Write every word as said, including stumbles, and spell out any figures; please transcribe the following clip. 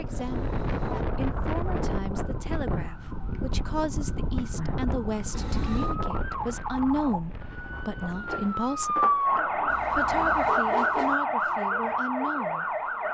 Example, in former times the telegraph, which causes the East and the West to communicate, was unknown, but not impossible. Photography and phonography were unknown,